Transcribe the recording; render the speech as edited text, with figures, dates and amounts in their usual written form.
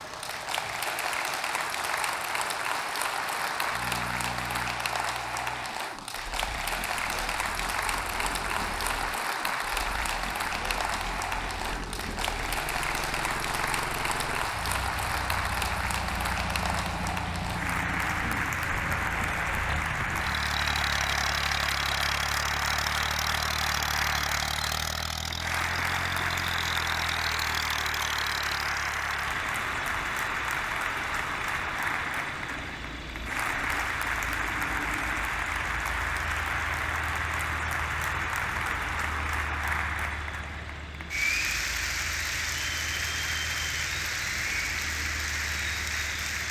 (no speech)